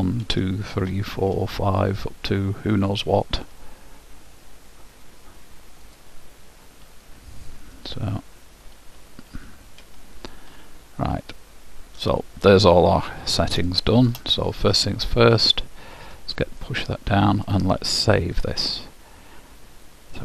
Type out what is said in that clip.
1, 2, 3, 4, 5 up to who knows what. So right, so there's all our settings done. So first things first, let's push that down and let's save this.